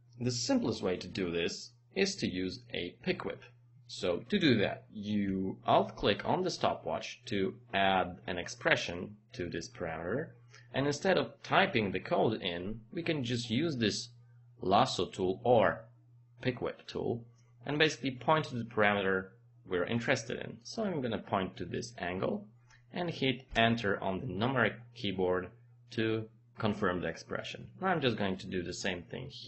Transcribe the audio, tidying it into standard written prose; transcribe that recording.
The simplest way to do this is to use a pick whip. So to do that, you alt-click on the stopwatch to add an expression to this parameter, and instead of typing the code in, we can just use this lasso tool or pick whip tool and basically point to the parameter we're interested in. So I'm going to point to this angle and hit enter on the numeric keyboard to confirm the expression. I'm just going to do the same thing here.